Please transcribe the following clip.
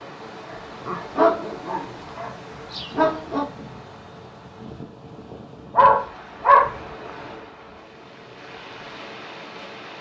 (no speech)